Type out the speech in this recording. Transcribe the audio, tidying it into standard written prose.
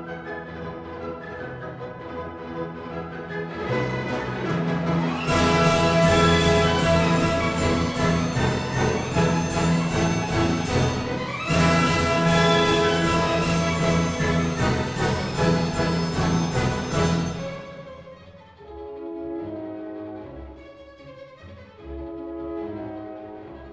(no speech)